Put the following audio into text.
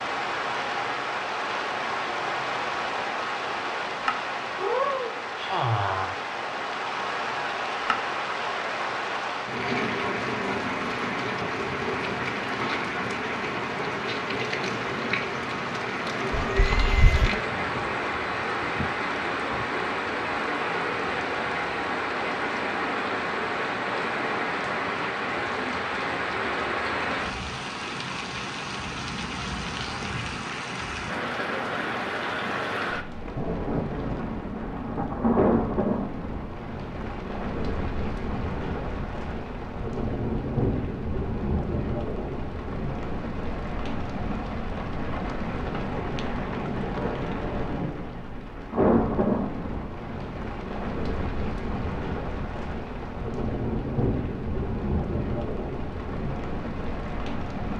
(no speech)